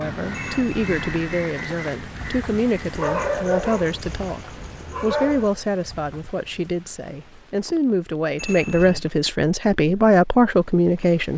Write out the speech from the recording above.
however, too eager to be very observant, too communicative to want others to talk, was very well satisfied with what she did say, and soon moved away to make the rest of his friends happy by a partial communication.